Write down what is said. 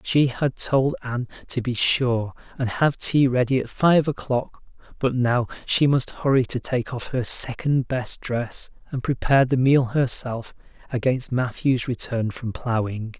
She had told Anne to be sure and have tea ready at 5 o'clock, but now she must hurry to take off her second best dress and prepare the meal herself against Matthew's return from ploughing.